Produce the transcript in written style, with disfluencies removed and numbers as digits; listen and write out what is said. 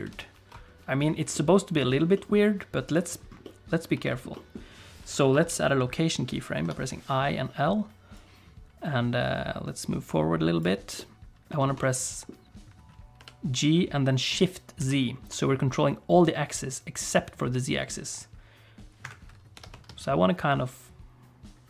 I mean, it's supposed to be a little bit weird, but let's be careful. So let's add a location keyframe by pressing I and L. And let's move forward a little bit. I want to press G and then Shift Z. So we're controlling all the axes except for the Z axis. So I want to kind of